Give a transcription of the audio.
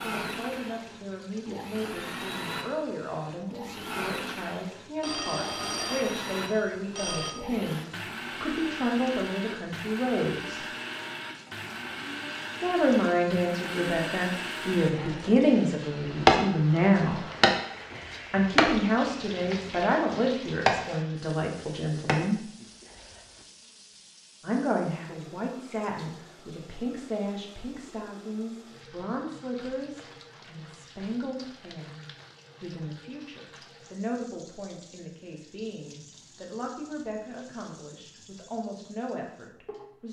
Bright enough to their immediate neighbors in the earlier autumn to secure a child's handcart, which, though very weak on its pins, could be trundled over the country roads. Never mind, answered Rebecca. We are the beginnings of the leaves, even now. I'm keeping house today, but I don't live here, exclaimed the delightful gentleman. I'm going to have a white satin with a pink sash, pink stockings, bronze slippers, and a spangled hair. Within the future, the notable point in the case being that lucky Rebecca accomplished, with almost no effort,